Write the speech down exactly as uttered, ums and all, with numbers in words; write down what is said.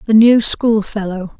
The New Schoolfellow.